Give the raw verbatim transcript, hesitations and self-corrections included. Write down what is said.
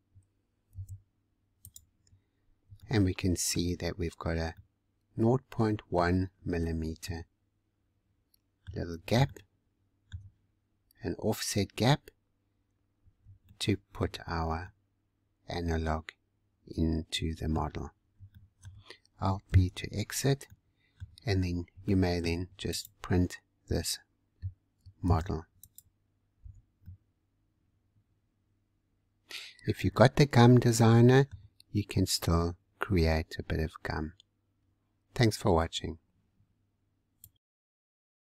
And we can see that we've got a zero point one millimeter little gap, an offset gap to put our analog into the model. Alt B to exit, and then you may then just print this model. If you got the gum designer, you can still create a bit of gum. Thanks for watching.